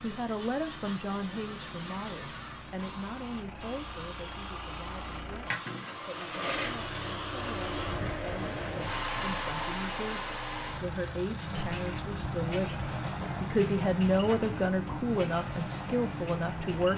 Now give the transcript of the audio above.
He had a letter from John Hayes from Molly, and it not only told her that he was alive and well, but was in New Jersey, where her aged parents were still living, because he had no other gunner cool enough and skillful enough to work